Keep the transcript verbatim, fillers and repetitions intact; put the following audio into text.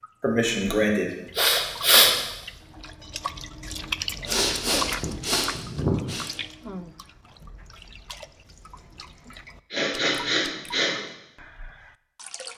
Permission granted.